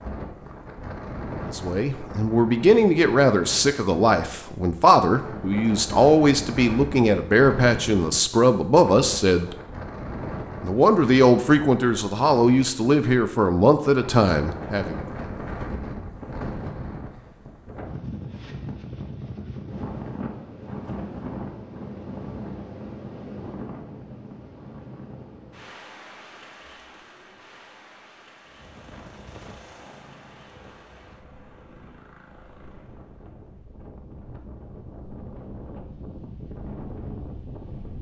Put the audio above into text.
this way, and were beginning to get rather sick of the life, when Father, who used always to be looking at a bare patch in the scrub above us, said, "No wonder the old frequenters of the hollow used to live here for a month at a time, having..."